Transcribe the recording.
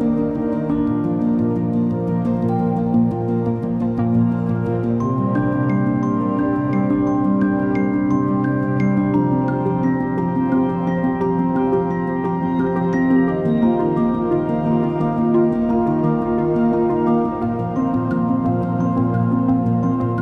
(no speech)